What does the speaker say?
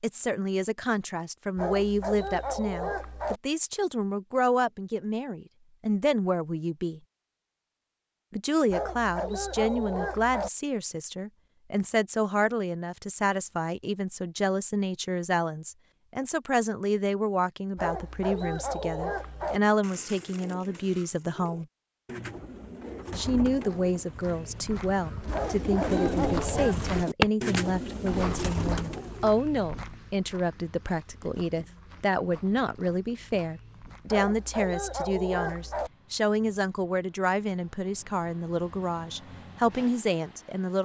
It certainly is a contrast from the way you've lived up to now. But these children will grow up and get married, and then where will you be?" But Julia Cloud was genuinely glad to see her sister, and said so heartily enough to satisfy even so jealous a nature as Ellen's. And so presently they were walking about the pretty rooms together, and Ellen was taking in all the beauties of the home. She knew the ways of girls too well to think that it would be safe to have anything left for Wednesday morning. "Oh, no," interrupted the practical Edith. "That would not really be fair." Down the terrace to do the honors, showing his uncle where to drive in and put his car in the little garage, helping his aunt and the little